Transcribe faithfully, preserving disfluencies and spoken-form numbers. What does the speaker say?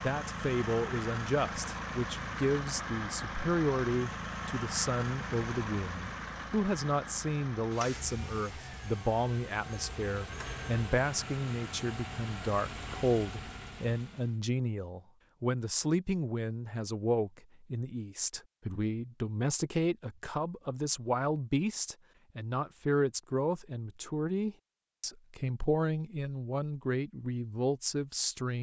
that fable is unjust, which gives the superiority to the sun over the wind. Who has not seen the lightsome earth, the balmy atmosphere, and basking nature become dark, cold, and ungenial when the sleeping wind has awoke in the east? Could we domesticate a cub of this wild beast, and not fear its growth and maturity? Came pouring in one great revulsive stream